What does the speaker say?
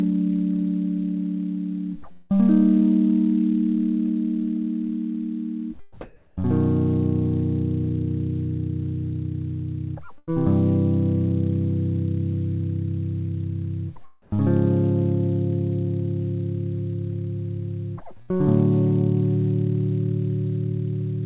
(no speech)